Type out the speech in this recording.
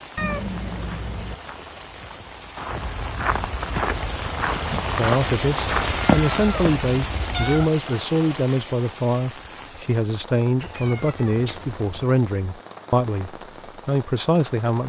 After this, and the San Felipe is almost as sorely damaged by the fire she has sustained from the Buccaneers before surrendering, rightly, knowing precisely how much